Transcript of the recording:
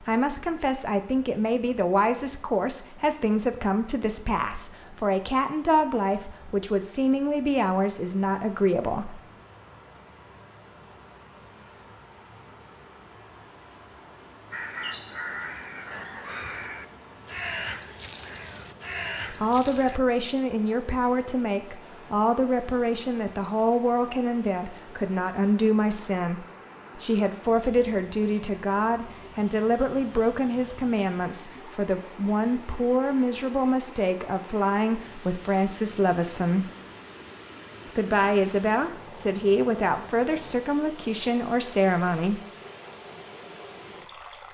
I must confess I think it may be the wisest course, as things have come to this pass, for a cat and dog life, which would seemingly be ours, is not agreeable. All the reparation in your power to make, all the reparation that the whole world can invent, could not undo my sin. She had forfeited her duty to God and deliberately broken his commandments for the one poor, miserable mistake of flying with Francis Levison. "Goodbye, Isabel," said he, without further circumlocution or ceremony.